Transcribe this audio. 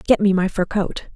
Get me my fur coat.